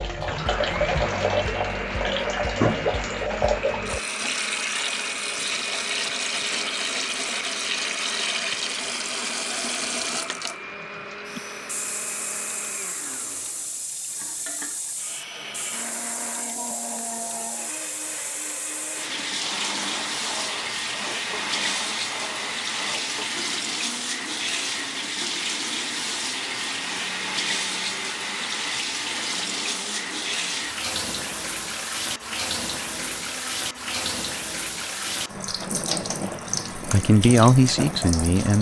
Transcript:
I can be all he seeks in me, and